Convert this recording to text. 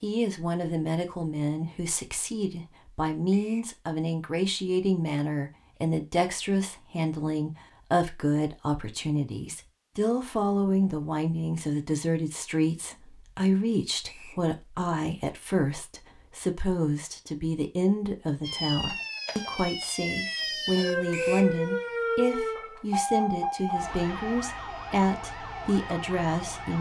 He is one of the medical men who succeed by means of an ingratiating manner and the dexterous handling of good opportunities. Still following the windings of the deserted streets, I reached what I at first supposed to be the end of the town. Be quite safe when you leave London if you send it to his bankers at the address